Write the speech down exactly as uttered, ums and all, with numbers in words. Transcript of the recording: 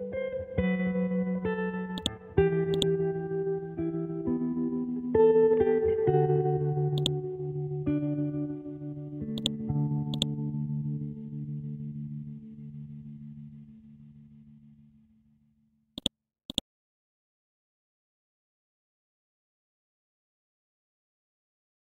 (no speech)